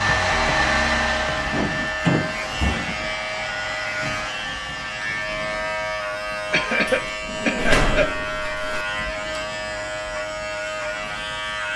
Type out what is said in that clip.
(no speech)